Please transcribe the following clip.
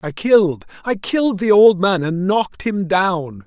I killed the old man and knocked him down.